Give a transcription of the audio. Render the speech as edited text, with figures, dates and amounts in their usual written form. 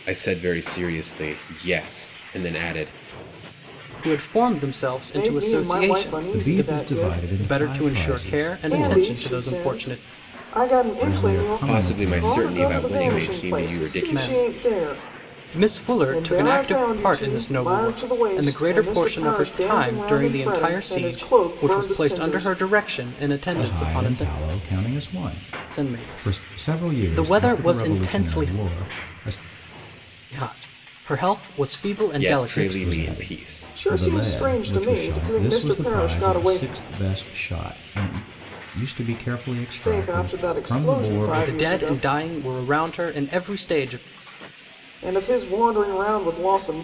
I said very seriously, yes, and then added, who had formed themselves into associations, better to ensure care and attention to those unfortunate. I got an inkling. Possibly my certainty about winning may seem to you ridiculous. Miss Fuller took an active part in this noble work, and the greater portion of her time during the entire siege, which was placed under her direction in attendance upon its inmates. For several years, the weather was intensely hot. Her health was feeble and delicate. Pray leave me in peace. Sure seems strange to me to think Mr. Parrish got away. Sixth best shot. Used to be carefully extracted safe after that explosion. The dead and dying were around her in every stage of. And of his wandering around with Lawson,